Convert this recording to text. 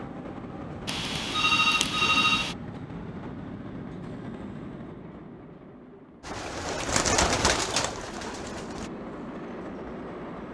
(no speech)